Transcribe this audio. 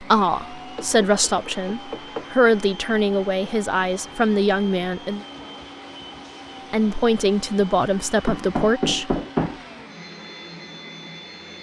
"Ah," said Rostopchín, hurriedly turning away his eyes from the young man and pointing to the bottom step of the porch.